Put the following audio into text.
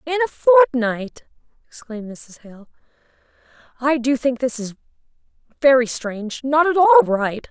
"In a fortnight!" exclaimed Mrs. Hale. "I do think this is very strange, not at all right."